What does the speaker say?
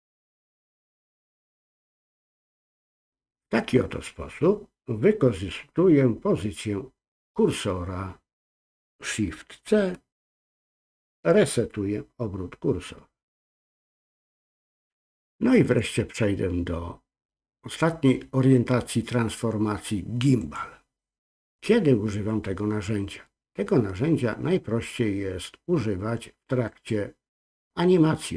W taki oto sposób wykorzystuję pozycję kursora. Shift-C. Resetuję obrót kursora. No i wreszcie przejdę do ostatniej orientacji transformacji gimbal. Kiedy używam tego narzędzia? Tego narzędzia najprościej jest używać w trakcie animacji